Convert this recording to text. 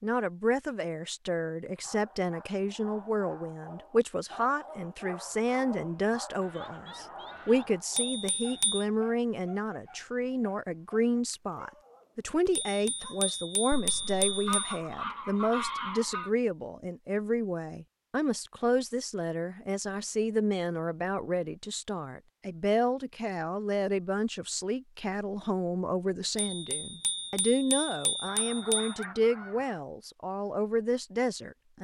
Not a breath of air stirred except an occasional whirlwind, which was hot and threw sand and dust over us. We could see the heat glimmering and not a tree nor a green spot. The 28th was the warmest day we have had, the most disagreeable in every way. I must close this letter as I see the men are about ready to start. A belled cow led a bunch of sleek cattle home over the sand dune. I do know I am going to dig wells all over this desert